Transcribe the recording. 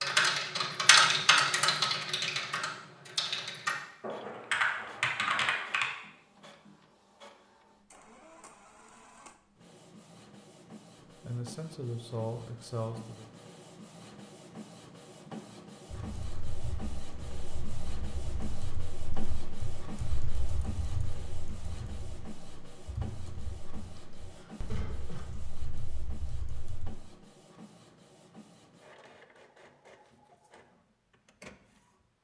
And the sensitive soul excels